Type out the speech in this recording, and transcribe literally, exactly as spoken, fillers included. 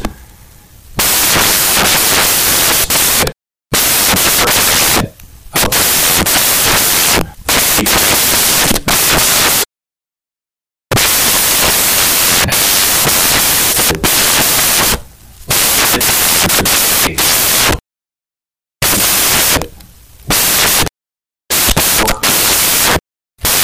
(no speech)